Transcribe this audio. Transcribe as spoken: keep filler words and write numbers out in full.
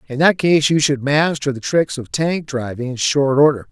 In that case, you should master the tricks of tank driving in short order.